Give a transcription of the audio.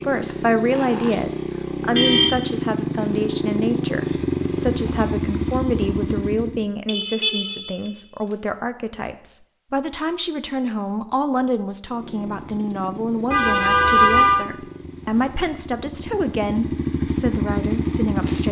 First, by real ideas, I mean such as have a foundation in nature, such as have a conformity with the real being and existence of things or with their archetypes. By the time she returned home, all London was talking about the new novel and wondering as to the author. And my pen stubbed its toe again, said the writer, sitting up straight.